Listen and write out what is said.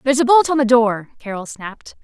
"There's a bolt on the door," Carol snapped.